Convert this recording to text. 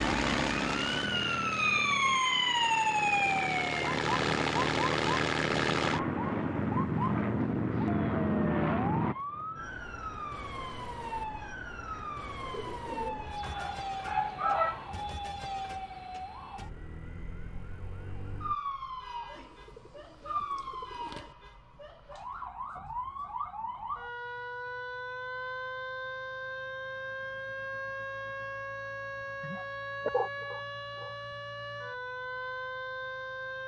(no speech)